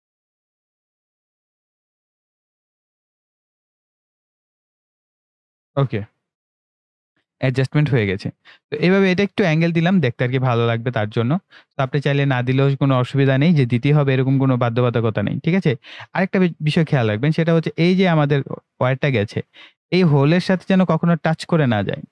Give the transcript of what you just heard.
ওকে। Adjustment হয়ে গেছে। তো এভাবে এটা একটু অ্যাঙ্গেল দিলাম দেখতে আরকি ভালো লাগবে তার জন্য। তো আপনি চাইলে না দিলেও কোনো অসুবিধা নেই যে দিতেই হবে এরকম কোনো বাধ্যবাধকতা নেই। ঠিক আছে? আরেকটা বিষয় খেয়াল রাখবেন সেটা হচ্ছে এই যে আমাদের ওয়্যারটা গেছে, এই হোলের সাথে যেন কখনো টাচ করে না যায়।